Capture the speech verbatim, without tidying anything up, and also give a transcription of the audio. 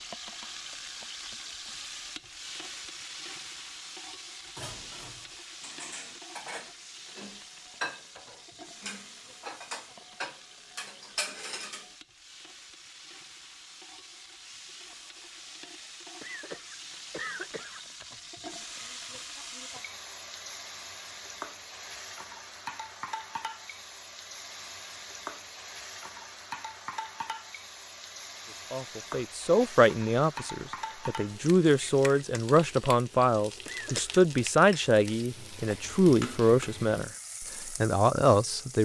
Awful fate so frightened the officers that they drew their swords and rushed upon Files, who stood beside Shaggy in a truly ferocious manner. And all else they